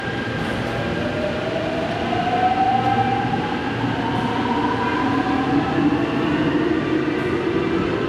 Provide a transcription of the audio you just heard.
(no speech)